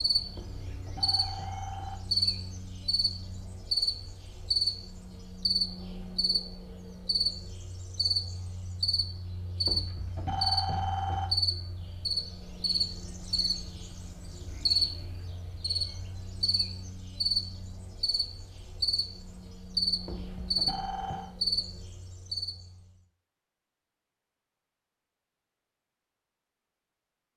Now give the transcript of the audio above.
(no speech)